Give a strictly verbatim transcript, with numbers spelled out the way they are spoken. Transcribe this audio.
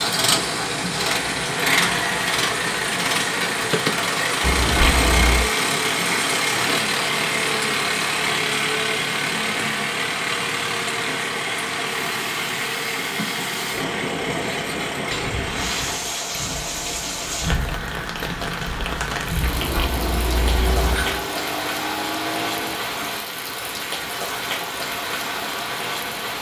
(no speech)